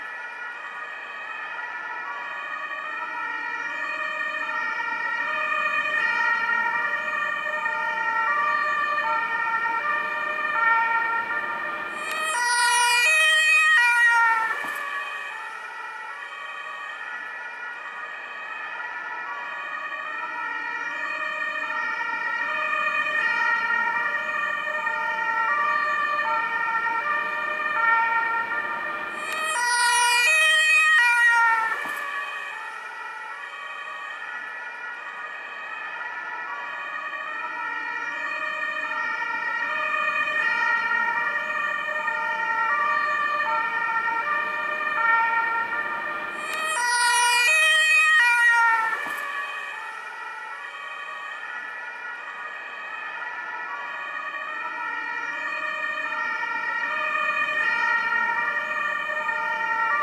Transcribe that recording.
(no speech)